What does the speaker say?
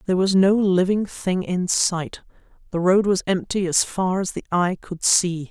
There was no living thing in sight. The road was empty as far as the eye could see.